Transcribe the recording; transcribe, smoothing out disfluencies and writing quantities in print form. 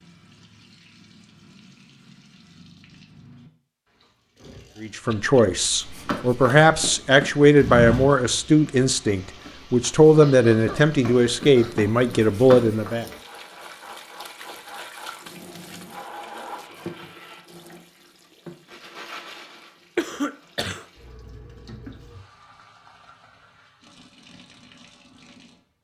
Reach from choice, or perhaps actuated by a more astute instinct, which told them that in attempting to escape, they might get a bullet in the back.